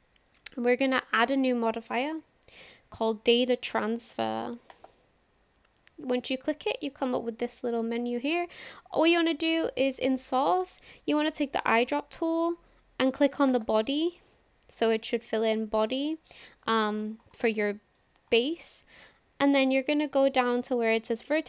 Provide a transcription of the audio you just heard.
We're going to add a new modifier called data transfer. Once you click it, you come up with this little menu here. All you want to do is in source, you want to take the eyedrop tool and click on the body. So it should fill in body for your base. And then you're going to go down to where it says vertex